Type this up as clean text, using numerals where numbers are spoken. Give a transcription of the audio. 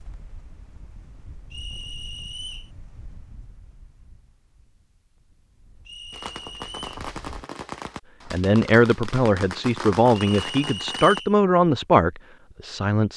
And then, ere the propeller had ceased revolving, if he could start the motor on the Spark, the silent